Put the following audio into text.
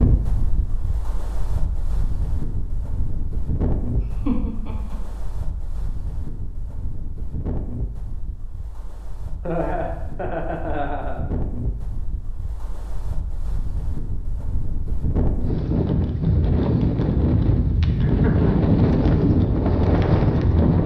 (no speech)